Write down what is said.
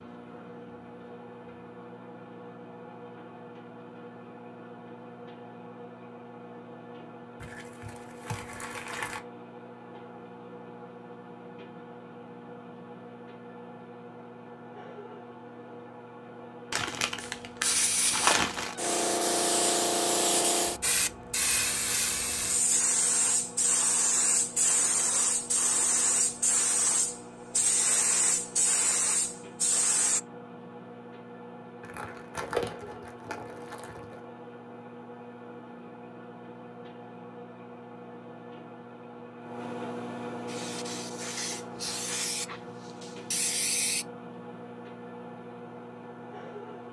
(no speech)